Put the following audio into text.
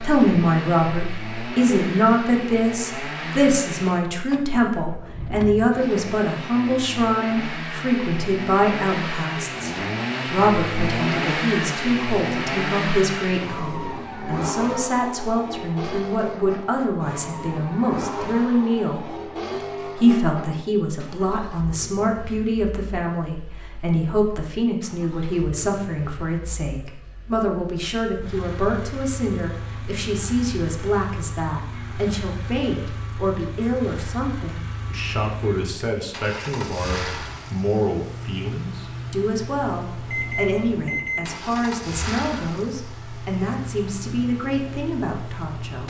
Tell me, my Robert, is it not that this is my true temple, and the other was but a humble shrine frequented by outcasts?" Robert pretended that he was too cold to take off his greatcoat, and so sat sweltering through what would otherwise have been a most thrilling meal. He felt that he was a blot on the smart beauty of the family, and he hoped the phoenix knew what he was suffering for its sake. "Mother will be sure to do a burnt to a cinder if she sees you as black as that, and she'll faint or be ill or something." "Shot for the satisfaction of our moral feelings?" "Do as well, at any rate as far as the smell goes, and that seems to be the great thing about Tarcho.